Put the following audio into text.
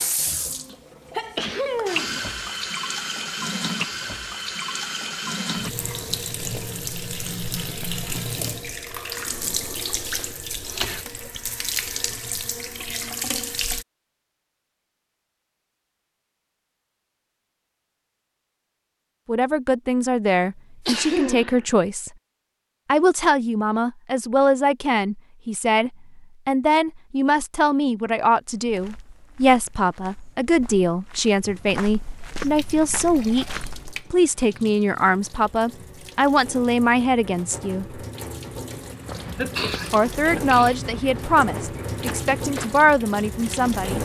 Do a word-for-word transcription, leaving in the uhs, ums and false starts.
Whatever good things are there, each can take her choice. I will tell you, Mama, as well as I can, he said, and then you must tell me what I ought to do. Yes, Papa, a good deal, she answered faintly, and I feel so weak. Please take me in your arms, Papa. I want to lay my head against you. Arthur acknowledged that he had promised, expecting to borrow the money from somebody.